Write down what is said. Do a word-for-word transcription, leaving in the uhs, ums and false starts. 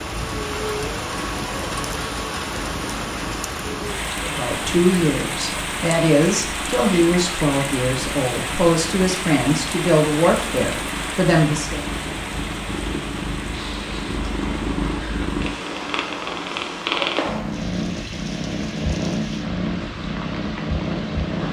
About two years. That is, till he was twelve years old, close to his friends to build a wharf there for them to stay.